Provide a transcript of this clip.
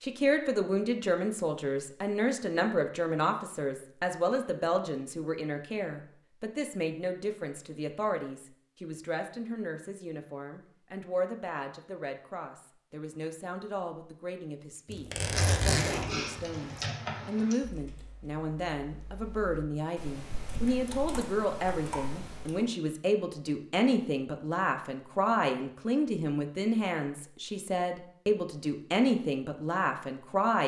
She cared for the wounded German soldiers and nursed a number of German officers, as well as the Belgians who were in her care. But this made no difference to the authorities. She was dressed in her nurse's uniform and wore the badge of the Red Cross. There was no sound at all with the grating of his feet, and the movement, now and then, of a bird in the ivy. When he had told the girl everything, and when she was able to do anything but laugh and cry and cling to him with thin hands, she said, "Able to do anything but laugh and cry